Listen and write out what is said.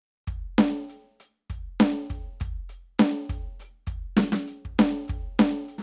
(no speech)